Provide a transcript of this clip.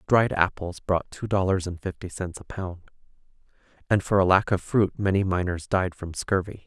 dried apples brought $2.50 a pound. And for a lack of fruit, many miners died from scurvy.